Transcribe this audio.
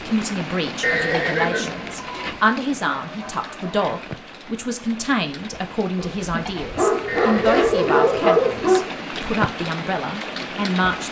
committing a breach of the regulations. Under his arm he tucked the dog, which was contained, according to his ideas, in both the above cabins, put up the umbrella, and marched